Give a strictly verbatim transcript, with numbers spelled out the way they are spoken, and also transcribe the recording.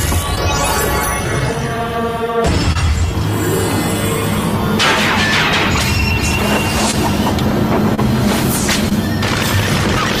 (no speech)